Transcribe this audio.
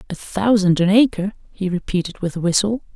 1,000 an acre, he repeated with a whistle.